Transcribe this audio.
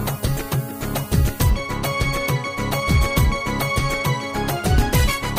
(no speech)